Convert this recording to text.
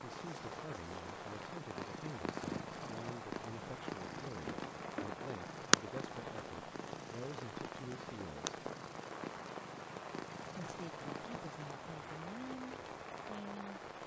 He seized a parting knife, and attempted to defend himself, long but ineffectually thrown, and at length, by a desperate effort, rose and took to his heels. Instinctively people cannot think the mean thing